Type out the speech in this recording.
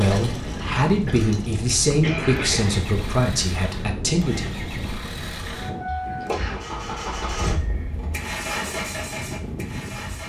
Well, had it been if the same quick sense of propriety had attended him?